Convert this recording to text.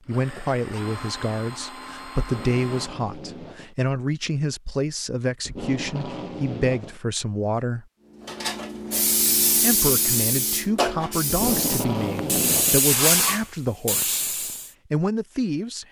He went quietly with his guards, but the day was hot, and on reaching his place of execution, he begged for some water. The emperor commanded 2 copper dogs to be made that would run after the horse, and when the thieves,